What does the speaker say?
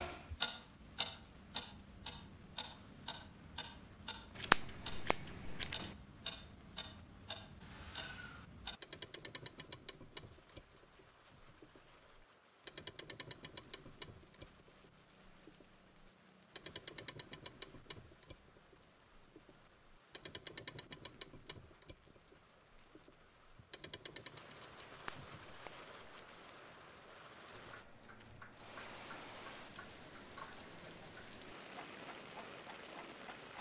(no speech)